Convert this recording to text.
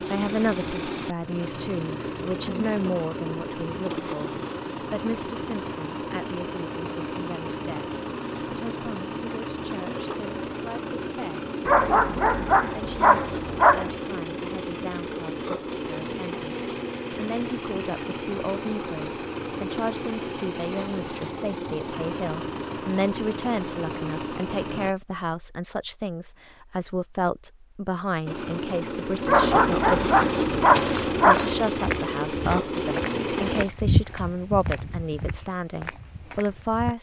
I have another piece of bad news too, which is no more than what we have looked for. That Mr. Simpson at the Assizes was condemned to death, but has promised to go to church, so this is slightly spared. Then she noticed for the first time the heavy downcast looks of her attendants, and then he called up the 2 old negroes and charged them to see their young mistress safely at Hay Hill, and then to return to Luckenough and take care of the house and such things as were felt behind in case the British should not visit us, and to shut up the house after them in case they should come and rob it and leave it standing, full of fire,